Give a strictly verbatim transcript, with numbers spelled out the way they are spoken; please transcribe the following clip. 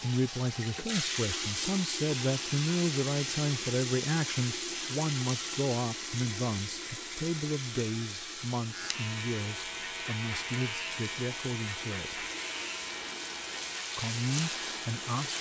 In reply to the first question, some said that to know the right time for every action, one must go up in advance a table of days, months, and years, and must live strictly according to it. Commune and Ars